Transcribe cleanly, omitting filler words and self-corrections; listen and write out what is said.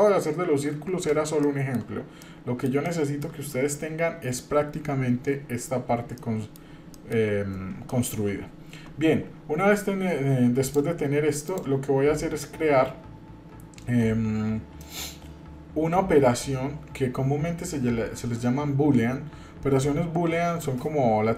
de hacer de los círculos era solo un ejemplo. Lo que yo necesito que ustedes tengan es prácticamente esta parte construida. Bien, una vez después de tener esto, lo que voy a hacer es crear una operación que comúnmente se les llaman boolean. Operaciones boolean son como la